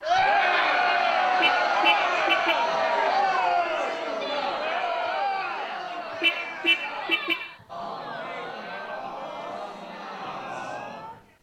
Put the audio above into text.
(no speech)